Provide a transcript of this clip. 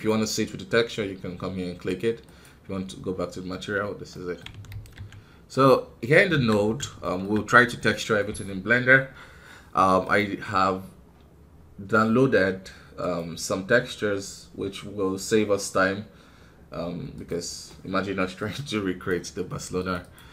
If you want to see it with the texture, you can come here and click it. If you want to go back to the material, this is it. So here in the node, we'll try to texture everything in Blender. I have downloaded some textures which will save us time, because imagine us trying to recreate the Barcelona